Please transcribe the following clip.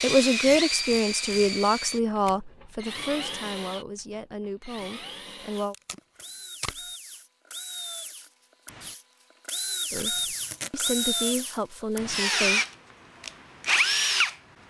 It was a great experience to read Locksley Hall for the first time while it was yet a new poem, and while sympathy, helpfulness, and faith.